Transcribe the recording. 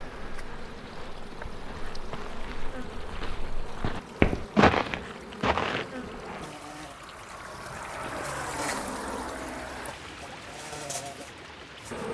(no speech)